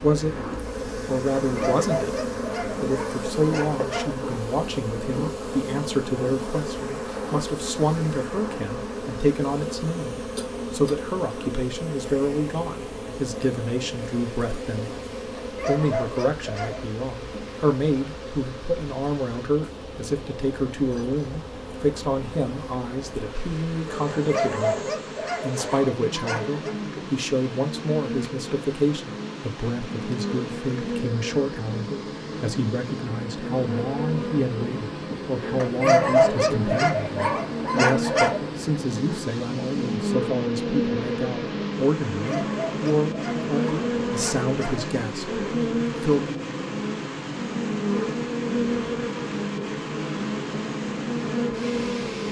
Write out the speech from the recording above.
Was it, or rather wasn't it, that if for so long she'd been watching with him, the answer to their question must have swung into her ken and taken on its name, so that her occupation was verily gone? His divination drew breath then. Only her correction might be wrong. Her maid, who had put an arm round her as if to take her to her room, fixed on him eyes that appealingly contradicted him, in spite of which, however, he showed once more his mystification. The breath of his good faith came short, however, as he recognized how long he had waited, or how long at least his companion had. Yes, but since, as you say, I'm only, so far as people make out, ordinary, or the sound of his gasp filled